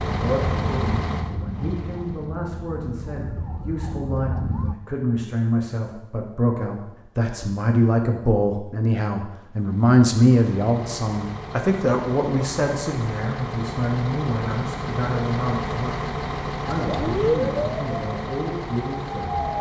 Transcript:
When he came the last words and said, "Useful line," I couldn't restrain myself, but broke out, "That's mighty like a bull, anyhow, and reminds me of the old song." I think that what we said sitting there with these smiling moonlight eyes, we got it about